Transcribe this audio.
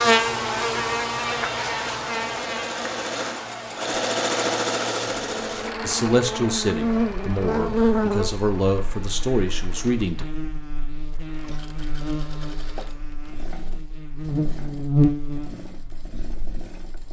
The Celestial City, more because of her love for the story she was reading to him.